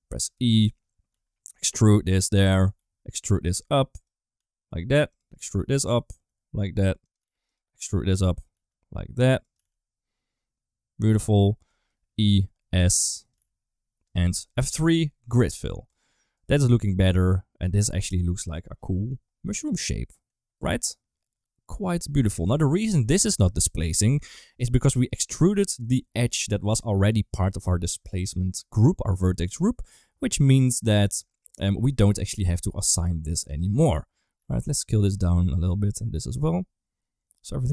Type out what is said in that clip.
Press E, extrude this there, extrude this up like that, extrude this up like that, extrude this up like that. Beautiful. E, S, and F3, grid fill. That is looking better, and this actually looks like a cool mushroom shape, right? Quite beautiful. Now the reason this is not displacing is because we extruded the edge that was already part of our displacement group, our vertex group, which means that we don't actually have to assign this anymore. Right, let's scale this down a little bit and this as well. So everything